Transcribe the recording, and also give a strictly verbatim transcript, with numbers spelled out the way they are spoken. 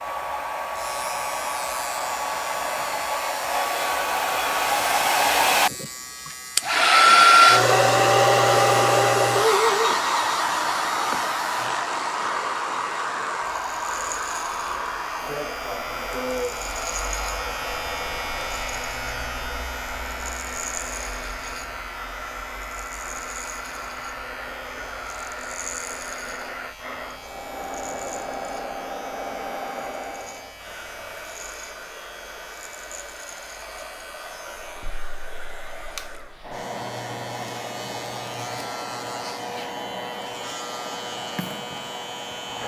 (no speech)